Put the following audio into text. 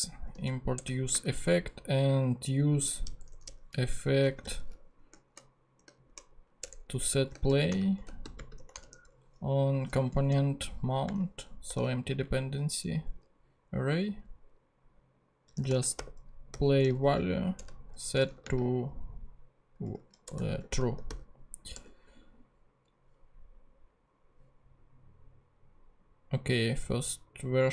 import use effect and use effect to set play on component mount, so empty dependency array, just play value set to true. Okay, first version